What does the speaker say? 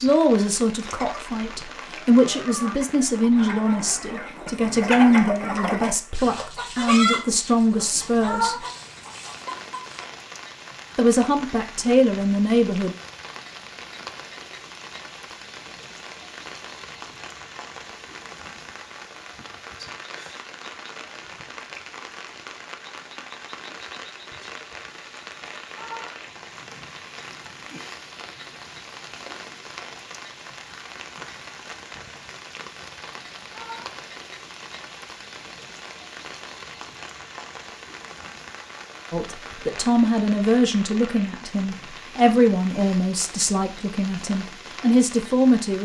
Law was a sort of cockfight, in which it was the business of injured honesty to get a game bird with the best pluck and the strongest spurs. There was a humpbacked tailor in the neighbourhood. That Tom had an aversion to looking at him. Everyone almost disliked looking at him, and his deformity